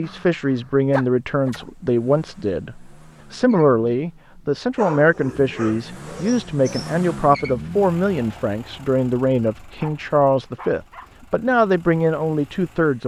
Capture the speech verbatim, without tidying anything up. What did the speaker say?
these fisheries bring in the returns they once did. Similarly, the Central American fisheries used to make an annual profit of four million francs during the reign of King Charles the Fifth, but now they bring in only two-thirds